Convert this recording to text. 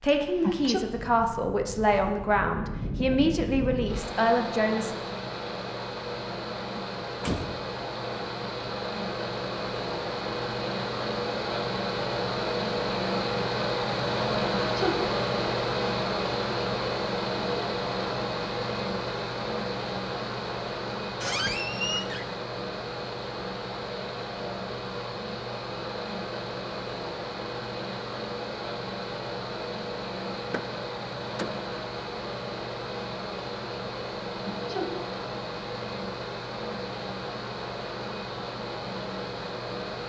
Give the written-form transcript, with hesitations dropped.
Taking the keys of the castle which lay on the ground, he immediately released Earl of Jonas.